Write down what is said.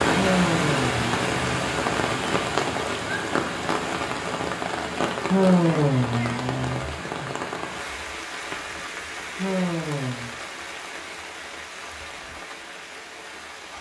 (no speech)